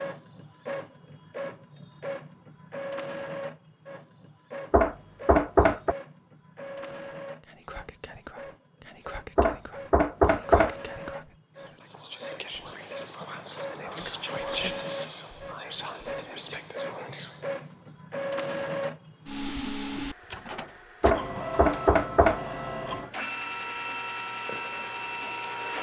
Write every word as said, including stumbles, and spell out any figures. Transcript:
Candy Crockett, Candy Crockett, Candy Crockett, Candy Crockett, Candy Crockett, Candy Crockett. It's just getting racist once, and it's destroying chances. There's Hans and respected ones.